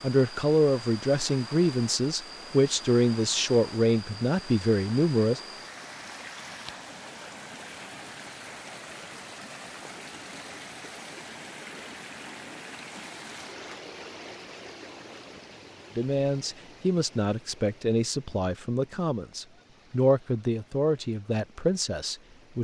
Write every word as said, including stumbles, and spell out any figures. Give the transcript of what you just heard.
under color of redressing grievances, which during this short reign could not be very numerous, demands, he must not expect any supply from the commons, nor could the authority of that princess,